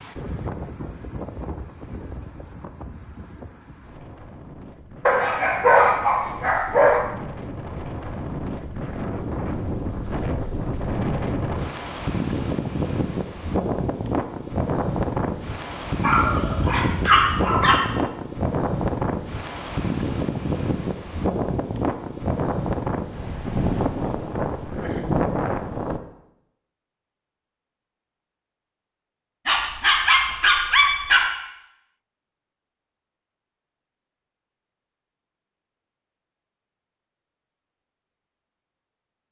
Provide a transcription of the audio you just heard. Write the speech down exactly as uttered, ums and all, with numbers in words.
(no speech)